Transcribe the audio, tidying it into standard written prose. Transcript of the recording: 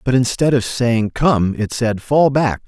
But instead of saying come, it said fall back.